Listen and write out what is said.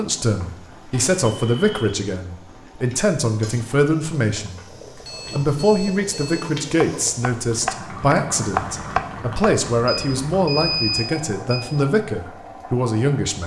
lunchtime, he set off for the vicarage again, intent on getting further information, and before he reached the vicarage gates noticed, by accident, a place whereat he was more likely to get it than from the vicar, who was a youngish man.